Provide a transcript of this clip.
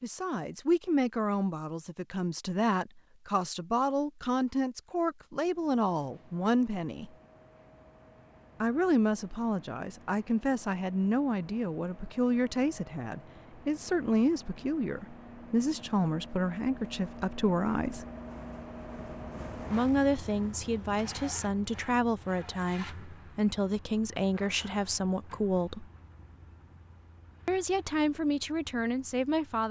Besides, we can make our own bottles if it comes to that. Cost a bottle, contents, cork, label and all, 1 penny. I really must apologize. I confess I had no idea what a peculiar taste it had. It certainly is peculiar. Mrs. Chalmers put her handkerchief up to her eyes. Among other things, he advised his son to travel for a time, until the king's anger should have somewhat cooled. There is yet time for me to return and save my father